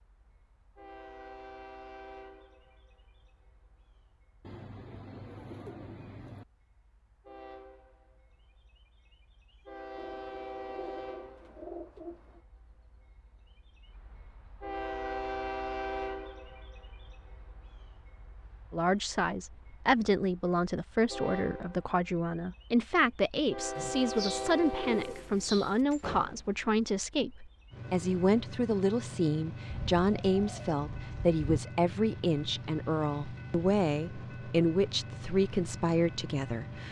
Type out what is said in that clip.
Large size evidently belonged to the first order of the Quadrumana. In fact, the apes, seized with a sudden panic from some unknown cause, were trying to escape. As he went through the little seam, John Ames felt that he was every inch an earl. The way in which the three conspired together